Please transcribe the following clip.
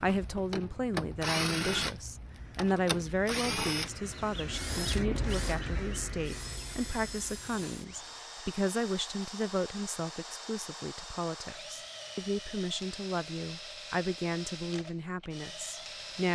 I have told him plainly that I am ambitious, and that I was very well pleased his father should continue to look after the estate and practice economies, because I wished him to devote himself exclusively to politics. Give me permission to love you. I began to believe in happiness.